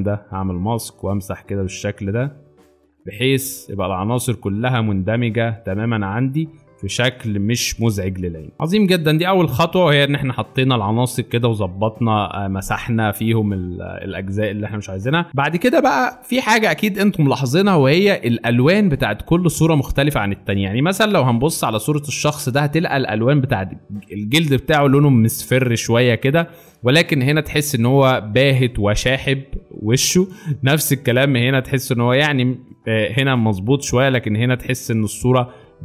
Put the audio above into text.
ده هعمل ماسك وامسح كده بالشكل ده بحيث يبقى العناصر كلها مندمجة تماما عندي في شكل مش مزعج للعين. عظيم جدا. دي اول خطوة، وهي ان احنا حطينا العناصر كده وظبطنا مسحنا فيهم الاجزاء اللي احنا مش عايزينها. بعد كده بقى في حاجة اكيد انتم ملاحظينها، وهي الالوان بتاعت كل صورة مختلفة عن التانية. يعني مثلا لو هنبص على صورة الشخص ده هتلقى الالوان بتاعت الجلد بتاعه لونه مصفر شوية كده، ولكن هنا تحس ان هو باهت وشاحب وشه. نفس الكلام هنا تحس ان هو يعني هنا مظبوط شوية، لكن هنا تحس ان الصورة